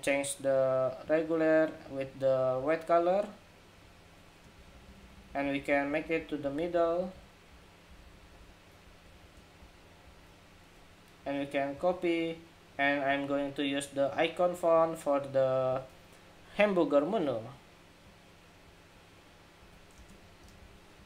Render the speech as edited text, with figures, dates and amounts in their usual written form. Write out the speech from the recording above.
change the regular with the white color, and we can make it to the middle, and we can copy, and I'm going to use the icon font for the hamburger menu.